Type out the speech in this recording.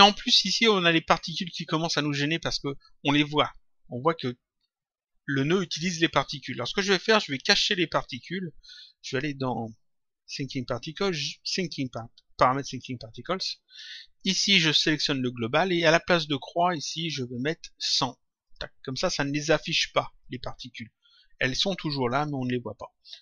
En plus, ici, on a les particules qui commencent à nous gêner parce que on les voit. On voit que le nœud utilise les particules. Alors, ce que je vais faire, je vais cacher les particules. Je vais aller dans Thinking Particles, paramètres Thinking Particles. Ici, je sélectionne le global et à la place de croix, ici, je vais mettre 100. Tac. Comme ça, ça ne les affiche pas, les particules. Elles sont toujours là, mais on ne les voit pas.